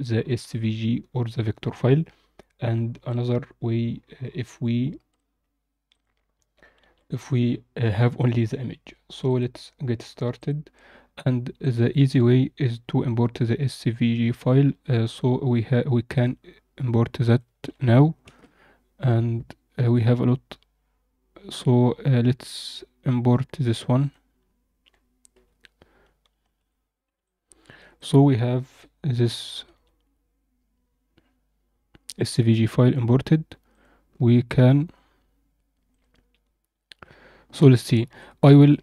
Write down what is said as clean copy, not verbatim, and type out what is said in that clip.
the SVG or the vector file. And another way, if we have only the image. So let's get started. And the easy way is to import the SVG file. So we can import that now, and we have a lot. So let's import this one. So we have this SVG file imported. We can, so let's see, I will